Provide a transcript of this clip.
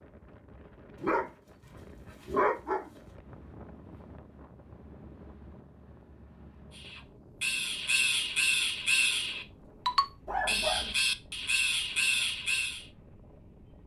(no speech)